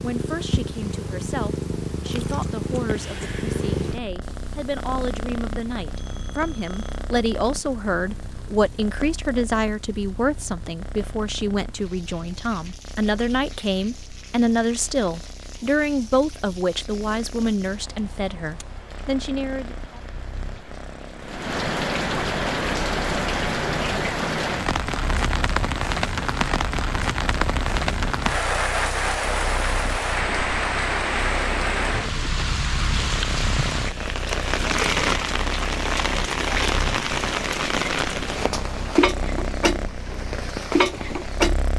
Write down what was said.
When first she came to herself, she thought the horrors of the preceding day had been all a dream of the night. From him, Letty also heard what increased her desire to be worth something before she went to rejoin Tom. Another night came, and another still, during both of which the wise woman nursed and fed her. Then she narrated...